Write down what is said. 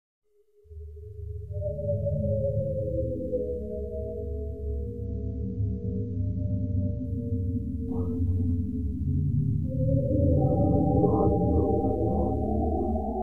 (no speech)